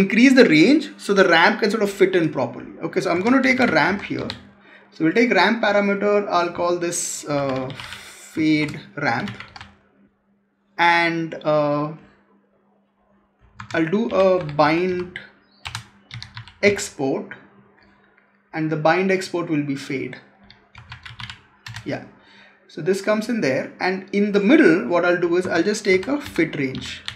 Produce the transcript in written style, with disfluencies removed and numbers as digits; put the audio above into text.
increase the range so the ramp can sort of fit in properly. Okay, so I'm going to take a ramp here. So we'll take ramp parameter. I'll call this fade ramp, and I'll do a bind export, and the bind export will be fade. Yeah, so this comes in there, and in the middle what I'll do is I'll just take a fit range.